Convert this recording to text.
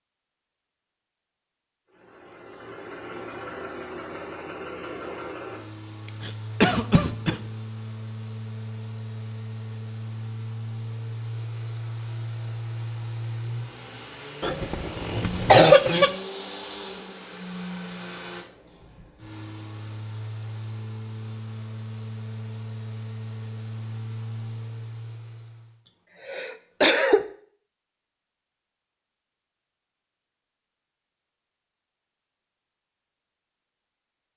(no speech)